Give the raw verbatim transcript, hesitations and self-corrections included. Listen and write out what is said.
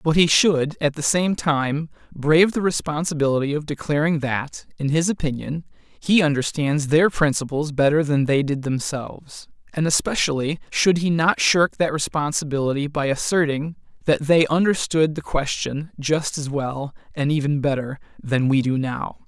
But he should, at the same time, brave the responsibility of declaring that, in his opinion, he understands their principles better than they did themselves. And especially should he not shirk that responsibility by asserting that they understood the question just as well and even better than we do now.